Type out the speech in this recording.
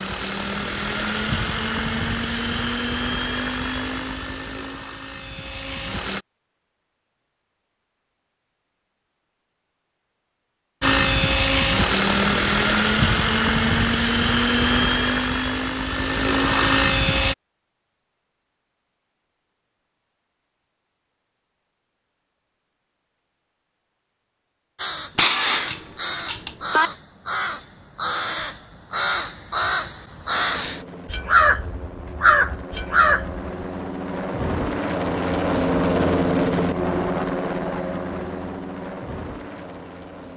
(no speech)